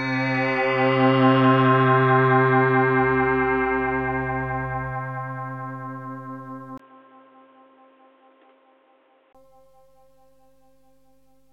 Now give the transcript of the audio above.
(no speech)